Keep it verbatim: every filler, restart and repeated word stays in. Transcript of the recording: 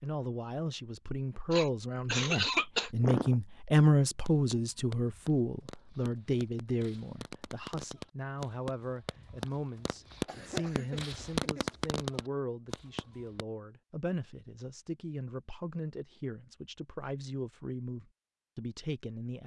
and all the while she was putting pearls round her neck and making amorous poses to her fool, Lord David Dirry-Moir, the hussy. Now, however, at moments, it seemed to him the simplest thing in the world that he should be a lord. A benefit is a sticky and repugnant adherence which deprives you of free movement, to be taken in the